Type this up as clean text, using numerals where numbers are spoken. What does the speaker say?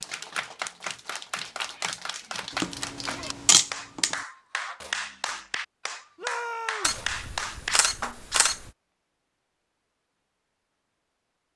(no speech)